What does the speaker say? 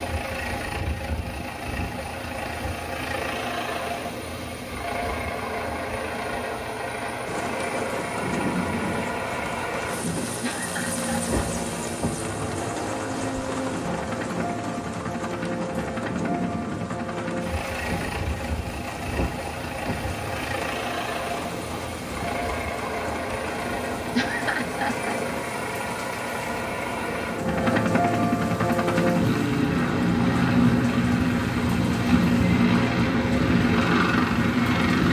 (no speech)